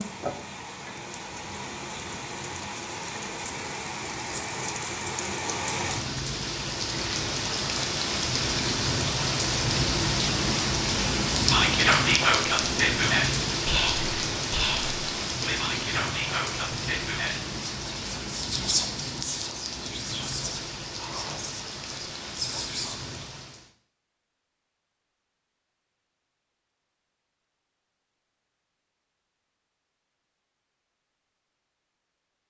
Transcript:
(no speech)